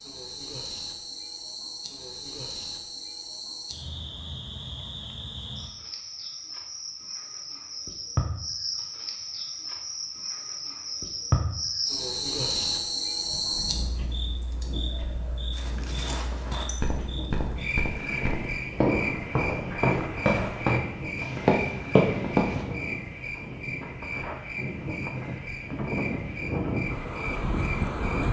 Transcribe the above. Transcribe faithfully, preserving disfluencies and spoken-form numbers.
(no speech)